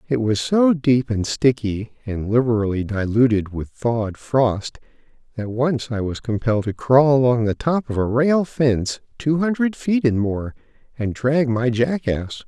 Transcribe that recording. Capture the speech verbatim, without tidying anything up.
It was so deep and sticky and liberally diluted with thawed frost that once I was compelled to crawl along the top of a rail fence two hundred feet and more and drag my jackass.